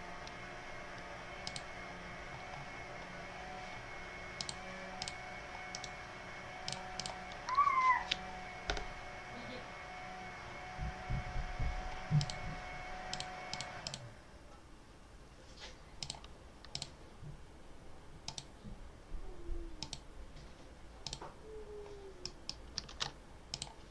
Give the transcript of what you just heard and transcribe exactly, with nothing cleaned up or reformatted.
(no speech)